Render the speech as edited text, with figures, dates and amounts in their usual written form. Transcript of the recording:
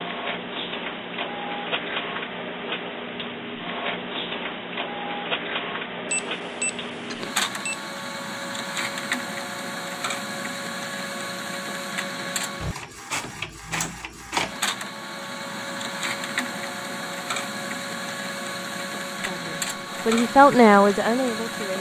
What he felt now was unable to